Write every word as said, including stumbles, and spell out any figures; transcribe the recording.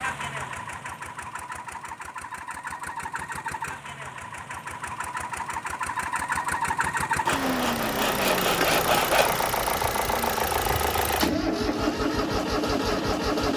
(no speech)